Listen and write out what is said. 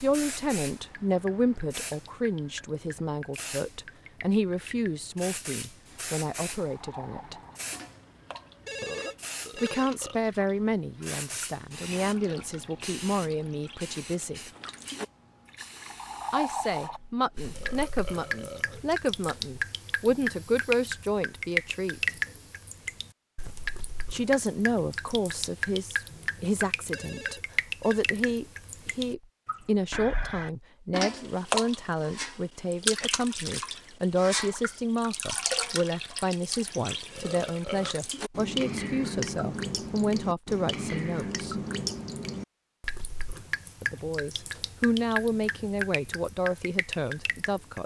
Your lieutenant never whimpered or cringed with his mangled foot, and he refused morphine when I operated on it. We can't spare very many, you understand, and the ambulances will keep Maury and me pretty busy. I say, mutton, neck of mutton, leg of mutton. Wouldn't a good roast joint be a treat? She doesn't know, of course, of his accident, or that he... In a short time, Ned, Raffle and Talent, with Tavia for company, and Dorothy assisting Martha, were left by Mrs. White to their own pleasure, while she excused herself and went off to write some notes. But the boys, who now were making their way to what Dorothy had termed the Dovecot,